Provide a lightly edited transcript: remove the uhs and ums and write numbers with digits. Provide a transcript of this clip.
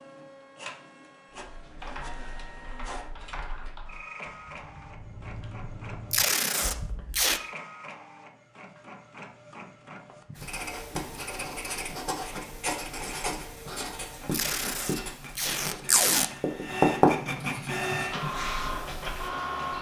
(no speech)